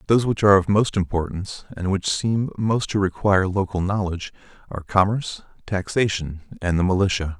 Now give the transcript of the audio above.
Those which are of most importance, and which seem most to require local knowledge, are commerce, taxation, and the militia.